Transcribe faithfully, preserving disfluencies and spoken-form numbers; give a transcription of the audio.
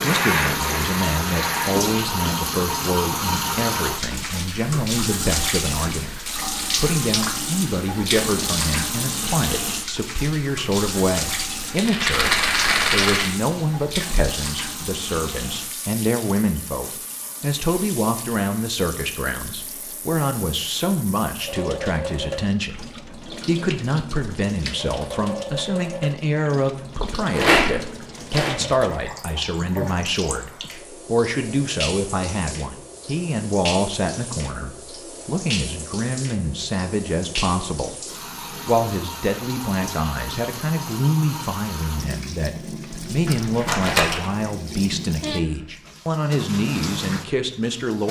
History major is a man that always knows the first word in everything and generally the best of an argument, putting down anybody who differed from him in a quiet, superior sort of way. In the church, there was no one but the peasants, the servants, and their womenfolk, as Toby walked around the circus grounds, whereon was so much to attract his attention. He could not prevent himself from assuming an air of proprietorship. Captain Starlight, I surrender my sword, or should do so if I had one. He and Wall sat in a corner, looking as grim and savage as possible, while his deadly black eyes had a kind of gloomy fire in them that made him look like a wild beast in a cage. Went on his knees and kissed Mister Lloyd.